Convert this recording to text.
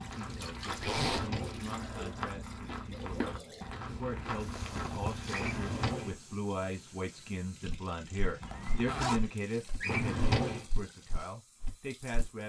Where it helps all soldiers with blue eyes, white skins, and blonde hair. They're communicative, versatile. They pass rapid